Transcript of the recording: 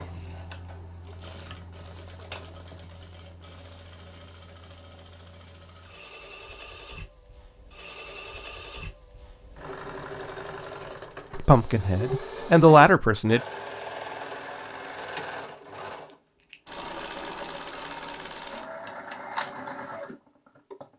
Pumpkinhead, and the latter personage